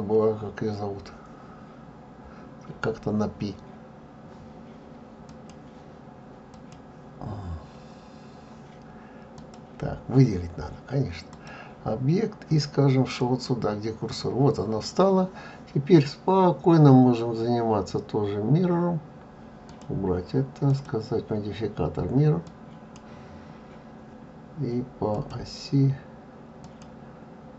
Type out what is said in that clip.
Забыла, как ее зовут. Как-то на пи. Так, выделить надо, конечно. Объект и скажем, что вот сюда, где курсор. Вот она встала. Теперь спокойно можем заниматься тоже миррором. Убрать это, сказать модификатор mirror. И по оси